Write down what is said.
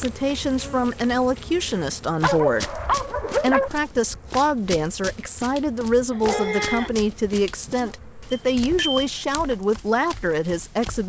Citations from an elocutionist on board, and a practice clog dancer excited the risibles of the company to the extent that they usually shouted with laughter at his exhibition